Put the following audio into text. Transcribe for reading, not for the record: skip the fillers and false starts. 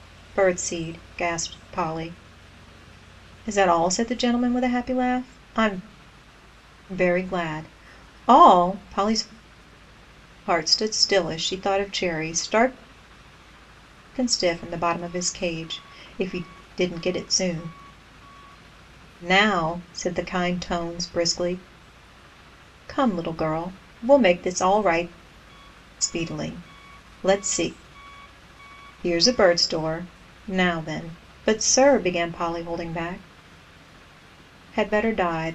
"Birdseed," gasped Polly. "Is that all?" said the gentleman, with a happy laugh. "I'm very glad." "All!" Polly's heart stood still as she thought of Jerry, stark and stiff in the bottom of his cage, if he didn't get it soon. "Now," said the kind tones briskly, "come, little girl, we'll make this all right speedily. Let's see. Here's a bird's door. Now then—" "But, sir," began Polly, holding back. "Had better die.